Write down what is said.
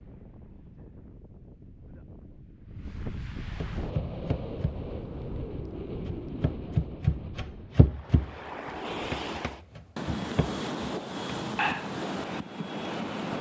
(no speech)